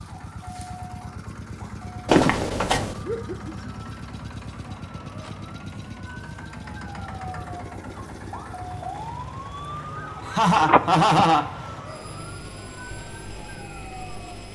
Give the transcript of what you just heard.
(no speech)